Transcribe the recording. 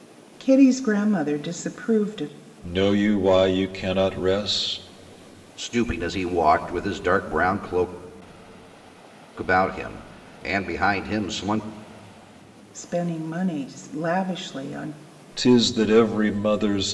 Kitty's grandmother disapproved of. Know you why you cannot rest? Stooping as he walked with his dark brown cloak about him, and behind him slunk. Spending money lavishly on. 'Tis that every mother's